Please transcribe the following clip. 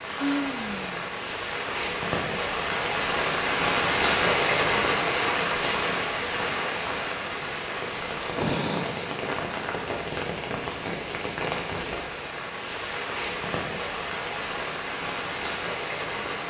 Mm.